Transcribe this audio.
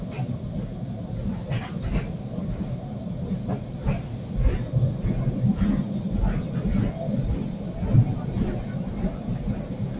(no speech)